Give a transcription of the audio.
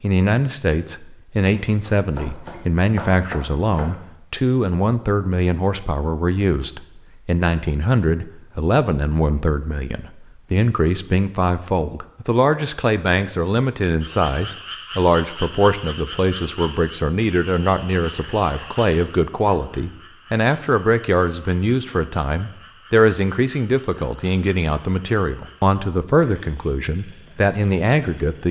In the United States, in 1870, in manufacturers alone, 2 1/3 million horsepower were used. In 1900, 11 1/3 million, the increase being 5-fold. The largest clay banks are limited in size. A large proportion of the places where bricks are needed are not near a supply of clay of good quality, and after a brickyard has been used for a time, there is increasing difficulty in getting out the material. On to the further conclusion that in the aggregate, the